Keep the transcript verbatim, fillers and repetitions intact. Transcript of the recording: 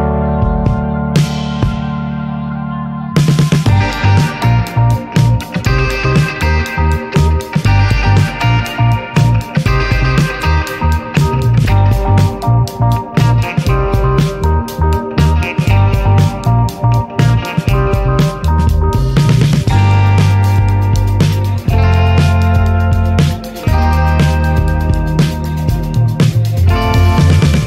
(no speech)